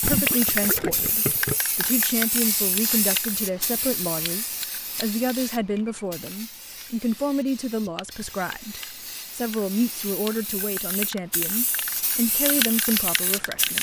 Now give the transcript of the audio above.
perfectly transported. The two champions were reconducted to their separate lodges, as the others had been before them, in conformity to the laws prescribed. Several mutes were ordered to wait on the champions, and carry them some proper refreshment.